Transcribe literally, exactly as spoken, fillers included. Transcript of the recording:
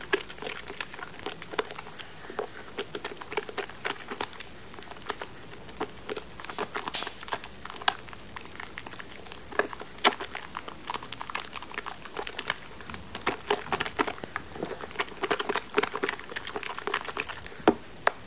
(no speech)